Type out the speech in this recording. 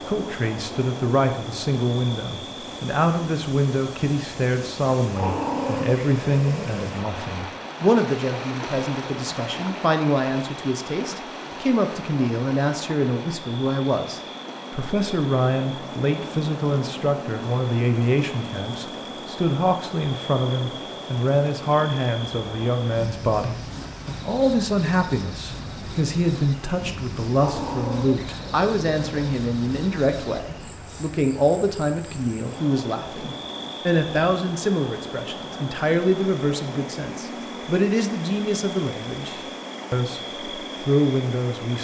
The coat tray stood at the right of the single window, and out of this window Kitty stared solemnly at everything and at nothing. One of the gentlemen present at the discussion, finding my answer to his taste, came up to Camille and asked her in a whisper who I was. Professor Ryan, late physical instructor at one of the aviation camps, stood Hawksley in front of him and ran his hard hands over the young man's body. With all this unhappiness, because he had been touched with the lust for loot. I was answering him in an indirect way, looking all the time at Camille, who was laughing, and 1,000 similar expressions, entirely the reverse of good sense. But it is the genius of the language. Through windows we